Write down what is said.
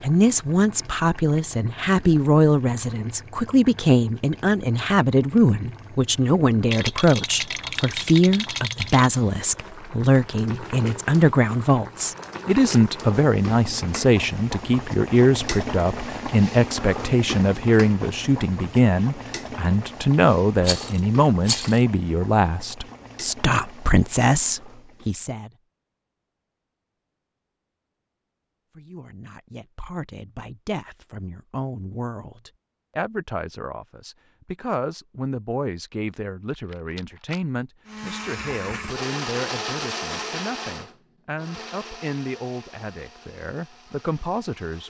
and this once populous and happy royal residence quickly became an uninhabited ruin, which no one dared approach, for fear of the basilisk lurking in its underground vaults. It isn't a very nice sensation to keep your ears pricked up in expectation of hearing the shooting begin, and to know that any moment may be your last. "Stop, princess," he said, "for you are not yet parted by death from your own world." Advertiser office, because when the boys gave their literary entertainment, Mr. Hale put in their advertisement for nothing. And up in the old attic there, the compositors